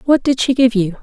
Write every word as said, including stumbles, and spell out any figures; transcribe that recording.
What did she give you?